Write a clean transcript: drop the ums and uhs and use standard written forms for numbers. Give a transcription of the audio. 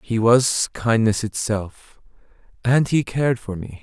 He was kindness itself, and he cared for me.